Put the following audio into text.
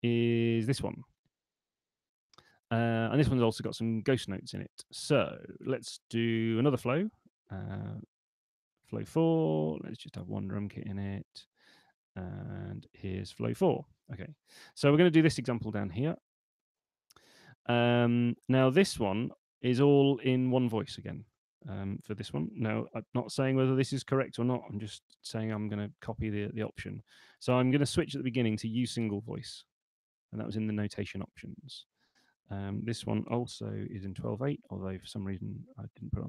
is this one. And this one's also got some ghost notes in it. So let's do another flow. Flow 4. Let's just have one drum kit in it. And here's flow 4. Okay, so we're going to do this example down here. Now this one is all in one voice again. For this one. Now, I'm not saying whether this is correct or not. I'm just saying I'm going to copy the option. So I'm going to switch at the beginning to use single voice. And that was in the notation options. This one also is in 12/8, although for some reason I didn't put it on